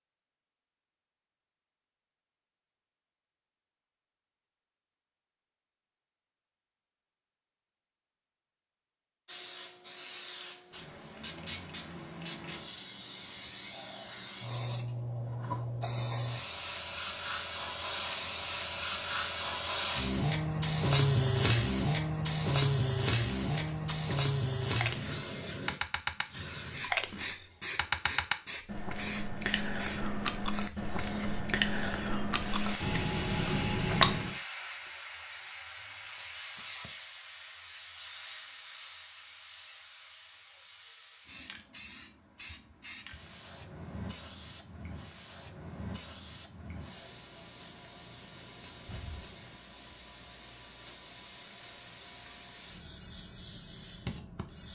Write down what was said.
(no speech)